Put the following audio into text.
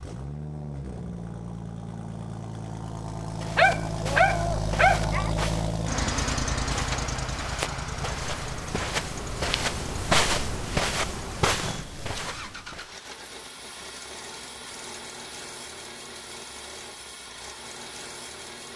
(no speech)